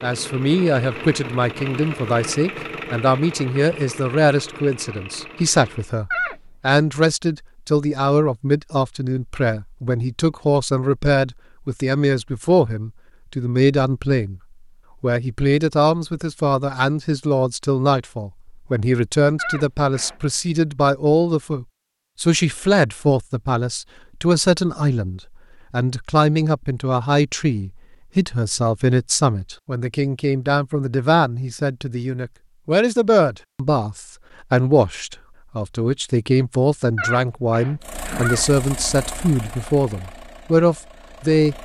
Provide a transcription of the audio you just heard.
As for me, I have quitted my kingdom for thy sake, and our meeting here is the rarest coincidence." He sat with her, and rested till the hour of mid-afternoon prayer, when he took horse and repaired, with the emirs before him, to the Maidan plain, where he played at arms with his father and his lords till nightfall, when he returned to the palace, preceded by all the folk. So she fled forth the palace to a certain island, and climbing up into a high tree, hid herself in its summit. When the king came down from the divan, he said to the eunuch, "Where is the bird?" Bathed and washed, after which they came forth and drank wine, and the servants set food before them, whereof they